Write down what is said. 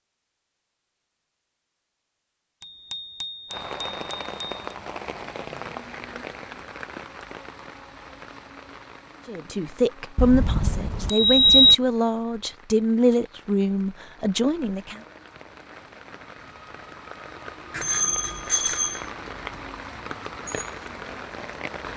Too thick from the passage, they went into a large, dimly lit room adjoining the couch.